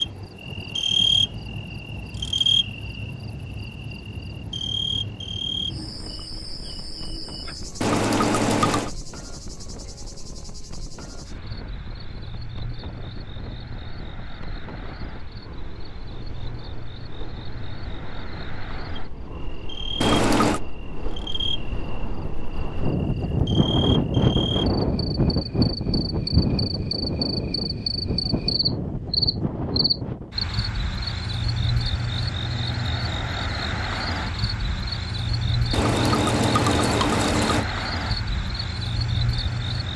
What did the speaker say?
(no speech)